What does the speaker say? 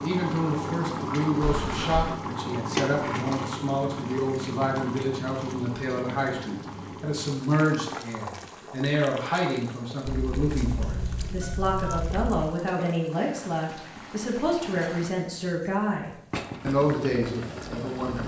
Even from the first greengrocer shop, which he had set up in one of the smallest of the old surviving village houses on the tail of the high street, had a submerged air, an air of hiding from something that was looking for him. This block of a fellow without any legs left is supposed to represent Sir Guy. In those days, with everyone